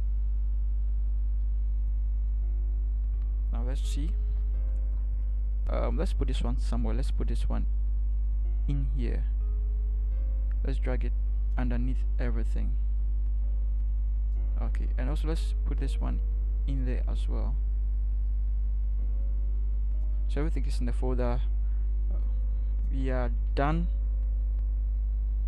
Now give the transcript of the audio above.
Now let's see. Let's put this one somewhere. Let's put this one in here. Let's drag it underneath everything. Okay, and also let's put this one in there as well. So everything is in the folder. We are done